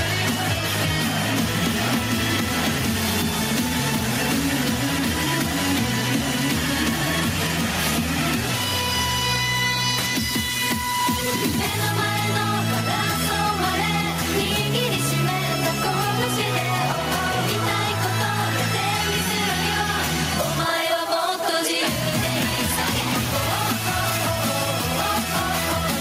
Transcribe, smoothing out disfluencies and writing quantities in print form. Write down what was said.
(no speech)